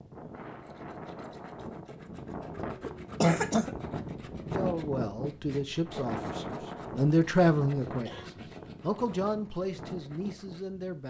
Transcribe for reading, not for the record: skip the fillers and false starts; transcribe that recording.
Tell well to the ship's officers and their traveling acquaintances. Uncle John placed his nieces and their